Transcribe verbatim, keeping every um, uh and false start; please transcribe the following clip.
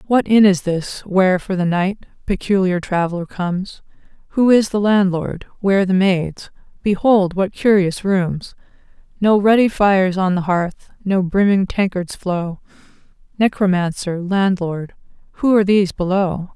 What inn is this, where for the night peculiar traveller comes? Who is the landlord? Where the maids? Behold, what curious rooms! No ruddy fires on the hearth, no brimming tankards flow. Necromancer, landlord, who are these below?